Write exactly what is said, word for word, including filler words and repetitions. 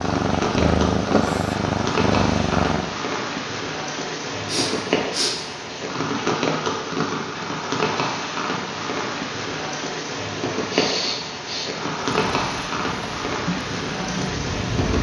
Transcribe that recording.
(no speech)